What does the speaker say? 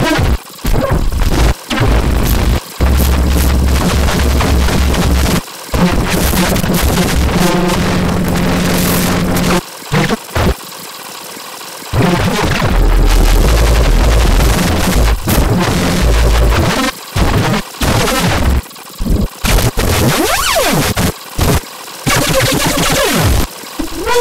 (no speech)